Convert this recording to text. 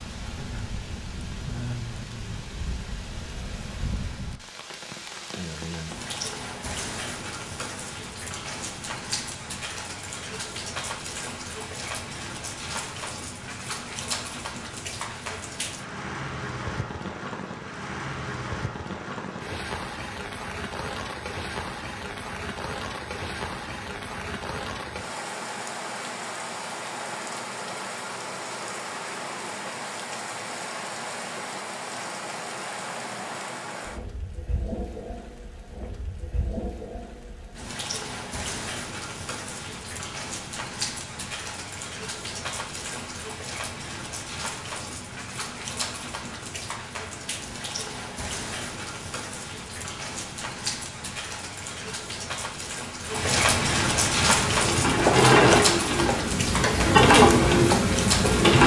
(no speech)